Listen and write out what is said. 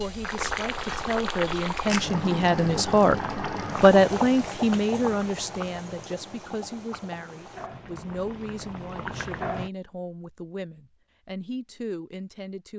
for he disliked to tell her the intention he had in his heart. But at length he made her understand that just because he was married was no reason why he should remain at home with the women, and he too intended to